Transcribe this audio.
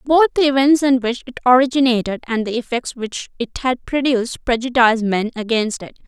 Both the events in which it originated and the effects which it had produced prejudiced men against it.